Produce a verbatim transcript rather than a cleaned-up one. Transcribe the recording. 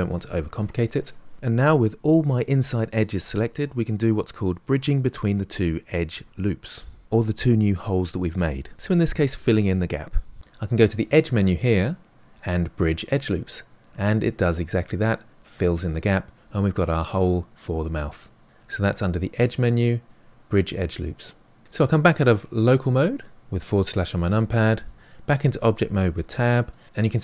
Don't want to overcomplicate it. And now with all my inside edges selected, we can do what's called bridging between the two edge loops, or the two new holes that we've made. So in this case, filling in the gap. I can go to the edge menu here and bridge edge loops, and it does exactly that, fills in the gap, and we've got our hole for the mouth. So that's under the edge menu, bridge edge loops. So I'll come back out of local mode with forward slash on my numpad, back into object mode with tab, and you can